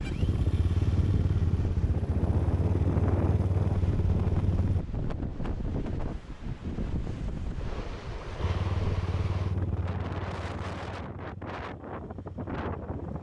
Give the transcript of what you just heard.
(no speech)